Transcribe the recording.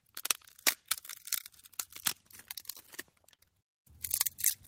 (no speech)